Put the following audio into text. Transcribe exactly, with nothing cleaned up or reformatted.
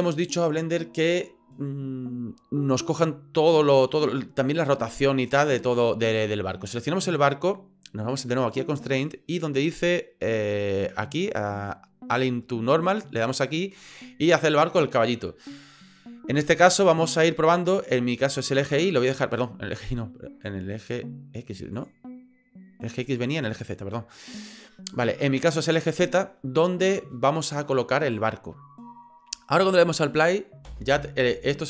hemos dicho a Blender que mmm, nos cojan todo lo, todo, también la rotación y tal de todo de, del barco. Seleccionamos el barco, nos vamos de nuevo aquí a Constraint y donde dice eh, aquí, a Align to Normal, le damos aquí y hace el barco el caballito. En este caso vamos a ir probando, en mi caso es el eje Y, lo voy a dejar, perdón, en el eje Y no, en el eje X, ¿no? El eje X venía en el eje Z, perdón. Vale, en mi caso es el eje Z, donde vamos a colocar el barco. Ahora cuando le demos al play, ya eh, esto